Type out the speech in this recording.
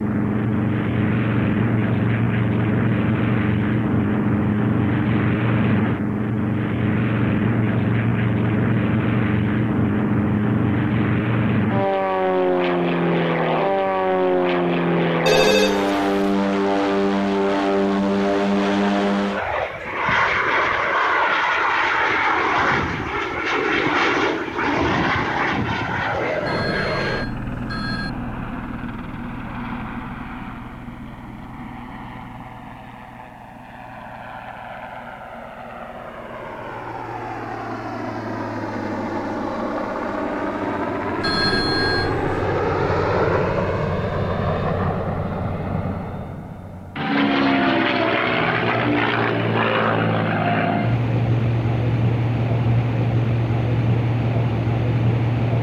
(no speech)